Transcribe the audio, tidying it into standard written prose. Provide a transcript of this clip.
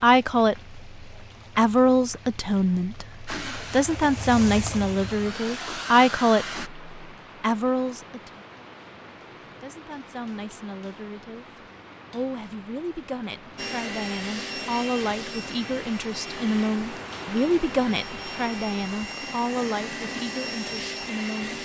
I call it Averil's Atonement. Doesn't that sound nice and alliterative? I call it Averil's Atonement. Doesn't that sound nice and alliterative? Oh, have you really begun it? Cried Diana, all alight with eager interest in a moment. Really begun it? Cried Diana, all alight with eager interest in a moment.